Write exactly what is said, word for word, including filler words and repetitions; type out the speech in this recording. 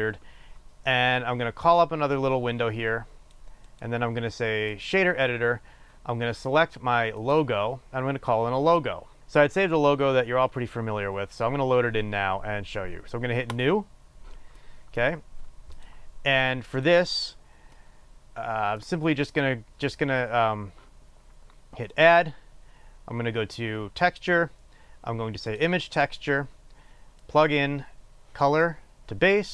and I'm going to call up another little window here, and then I'm going to say shader editor. I'm going to select my logo, and I'm going to call in a logo. So I'd saved a logo that you're all pretty familiar with, so I'm going to load it in now and show you. So I'm going to hit new. Okay, and for this, uh, I'm simply just going to just going to um, hit add. I'm going to go to texture. I'm going to say image texture, plug in color to base.